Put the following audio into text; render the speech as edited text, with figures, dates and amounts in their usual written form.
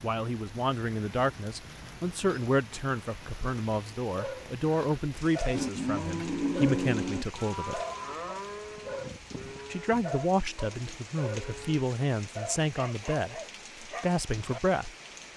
While he was wandering in the darkness, uncertain where to turn from Capernaum's door, a door opened 3 paces from him. He mechanically took hold of it. She dragged the washtub into the room with her feeble hands and sank on the bed, gasping for breath.